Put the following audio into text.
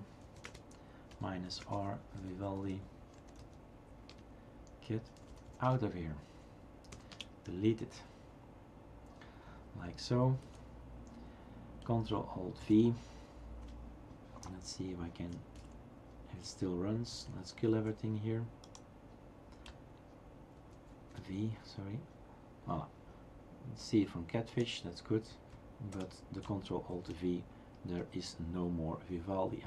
minus R Vivaldi. Get out of here. Delete it. Like so. Ctrl Alt V. Let's see if I can, if it still runs. Let's kill everything here. V, sorry. Ah, let's see it from Catfish, that's good. But the Ctrl Alt V, there is no more Vivaldi.